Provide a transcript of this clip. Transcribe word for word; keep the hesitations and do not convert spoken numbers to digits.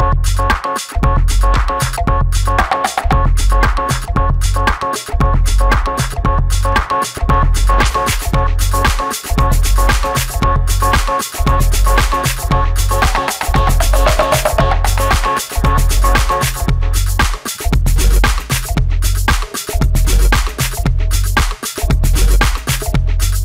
(no speech)